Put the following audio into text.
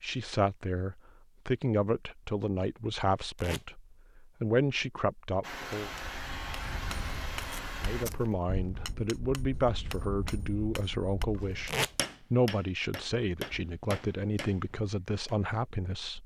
She sat there, thinking of it till the night was half spent, and when she crept up, made up her mind that it would be best for her to do as her uncle wished. Nobody should say that she neglected anything because of this unhappiness.